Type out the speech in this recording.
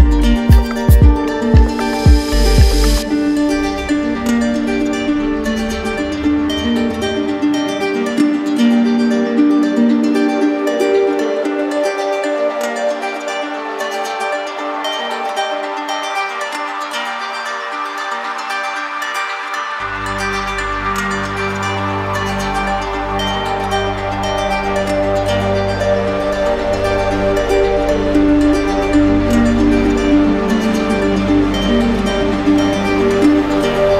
(no speech)